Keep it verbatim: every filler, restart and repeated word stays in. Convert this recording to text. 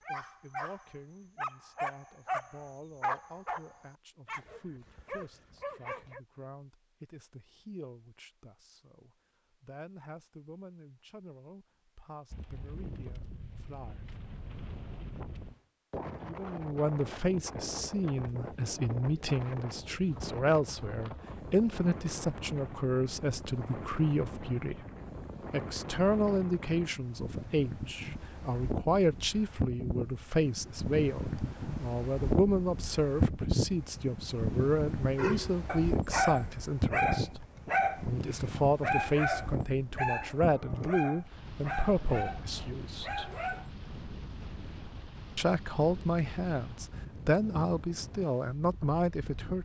of evoking instead of the ball or outer edge of the foot first striking the ground, it is the heel which does so. Then has the woman in general passed the meridian of life. Even when the face is seen, as in meeting the streets or elsewhere, infinite deception occurs as to the degree of beauty. External indications of age are required chiefly where the face is veiled, or where the woman observed precedes the observer and may reasonably excite his interest. And is the thought of the face to contain too much red and blue, then purple is used. Jack, hold my hands, then I'll be still, and not mind if it hurts